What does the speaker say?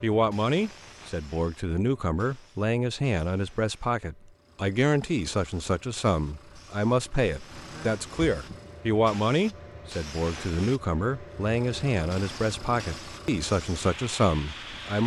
"You want money?" said Borg to the newcomer, laying his hand on his breast pocket. "I guarantee such and such a sum. I must pay it. That's clear." "You want money?" said Borg to the newcomer, laying his hand on his breast pocket. "Such and such a sum.